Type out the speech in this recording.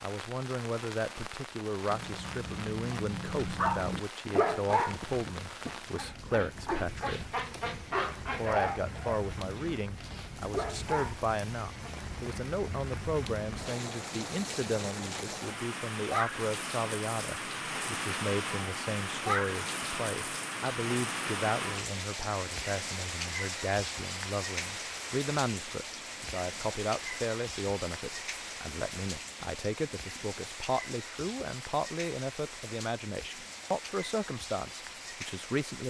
I was wondering whether that particular rocky strip of New England coast about which he had so often told me was Cleric's Patria. Before I had got far with my reading, I was disturbed by a knock. There was a note on the program saying that the incidental music would be from the opera Traviata, which was made from the same story as the play. I believed devoutly in her power to fascinate him and her dazzling loveliness. Read the manuscript, which I have copied out fairly for your benefit, and let me know. I take it that this book is partly true and partly an effort of the imagination, not for a circumstance which has recently